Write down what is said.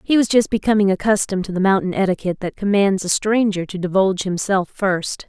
He was just becoming accustomed to the mountain etiquette that commands a stranger to divulge himself first.